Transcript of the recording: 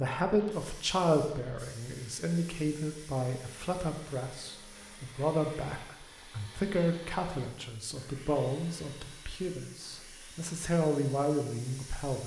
The habit of childbearing is indicated by a flatter breast, a broader back, and thicker cartilages of the bones of the pubis, necessarily widening the pelvis.